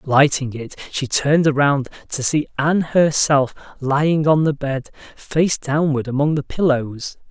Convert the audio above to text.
Lighting it, she turned around to see Anne herself lying on the bed, face downward among the pillows.